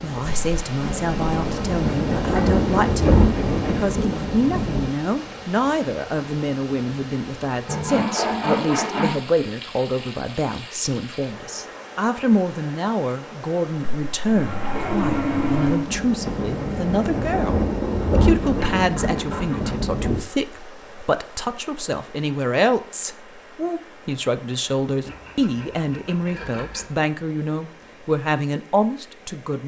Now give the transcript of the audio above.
Well, I says to myself I ought to tell him, but I don't like to, because it might mean nothing, you know. Neither of the men or women who'd been at the fads since, or at least the head waiter, called over by Belle, so informed us. After more than an hour, Gordon returned, quietly and unobtrusively, with another girl. The cuticle pads at your fingertips are too thick, but touch yourself anywhere else. He shrugged his shoulders. He and Emery Phelps, the banker, you know, were having an honest-to-goodness